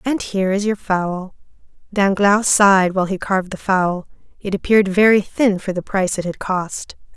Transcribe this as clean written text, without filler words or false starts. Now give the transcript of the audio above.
And here is your fowl." Danglars sighed while he carved the fowl. It appeared very thin for the price it had cost.